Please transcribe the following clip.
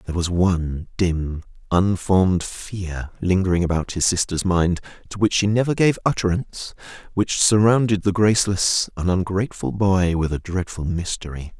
There was one dim, unformed fear lingering about his sister's mind, to which she never gave utterance, which surrounded the graceless and ungrateful boy with a dreadful mystery.